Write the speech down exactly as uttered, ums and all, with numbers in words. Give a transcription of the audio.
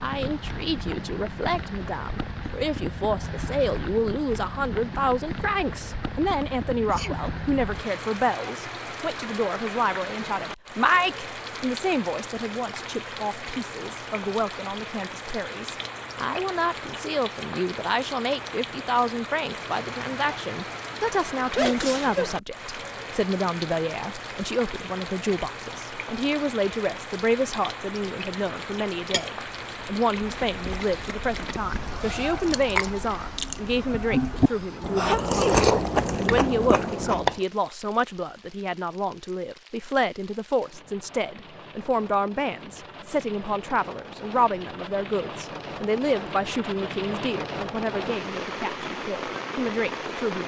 "I entreat you to reflect, madame, for if you force the sale you will lose a hundred thousand francs." And then Anthony Rockwell, who never cared for bells, went to the door of his library and shouted, "Mike!" in the same voice that had once chipped off pieces of the welkin on the Kansas prairies. "I will not conceal from you that I shall make fifty thousand francs by the transaction." "Let us now turn to another subject," said Madame de Belliere, and she opened one of her jewel boxes. And here was laid to rest the bravest heart that England had known for many a day, and one whose fame has lived to the present time. So she opened the vein in his arm, and gave him a drink that threw him into a deep slumber. And when he awoke he saw that he had lost so much blood that he had not long to live. They fled into the forests instead, and formed armed bands, setting upon travellers and robbing them of their goods, and they lived by shooting the king's deer and whatever game they could catch and kill. From a drink that threw him